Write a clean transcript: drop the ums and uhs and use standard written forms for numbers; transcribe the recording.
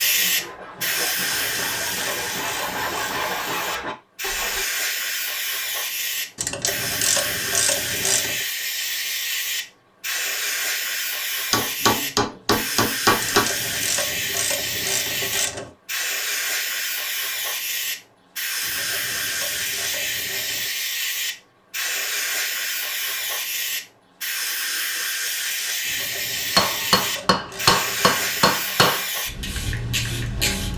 (no speech)